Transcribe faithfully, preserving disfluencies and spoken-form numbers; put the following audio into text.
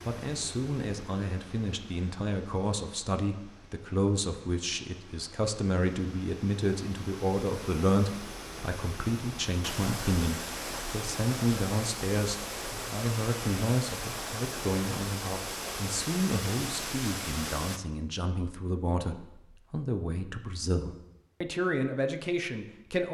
But as soon as I had finished the entire course of study, the close of which it is customary to be admitted into the order of the learned, I completely changed my opinion. They sent me downstairs. I heard the noise of a fight going on above, and soon a whole school came dancing and jumping through the water on their way to Brazil. The criterion of education can